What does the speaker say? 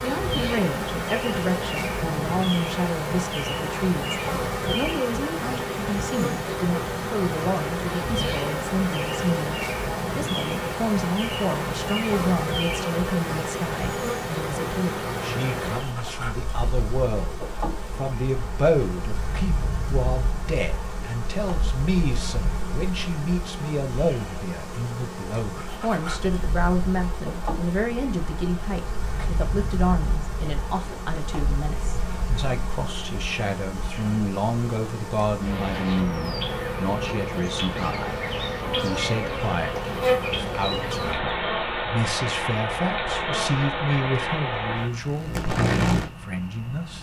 Beyond the range, in every direction, ran the long shadowy vistas of the trees, but though there was no object to be seen that did not hurry along to the peaceful and slumberous scene. At this moment, the forms of all four were strongly drawn against an opening in the sky, and it was a blue. She comes from the other world, from the abode of people who are dead, and tells me so when she meets me alone here in the globe. Orm stood at the brow of the mountain, on the very edge of the giddy height, with uplifted arms, in an awful attitude of menace. As I crossed his shadow, thrown long over the garden by the moon, not yet risen high, he said quietly, without Mrs. Fairfax received me with her usual friendliness.